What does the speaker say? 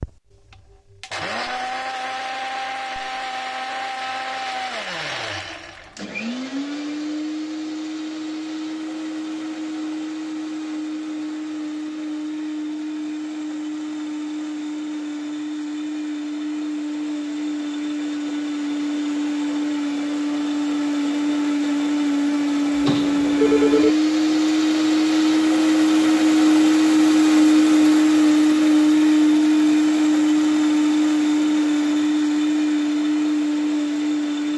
(no speech)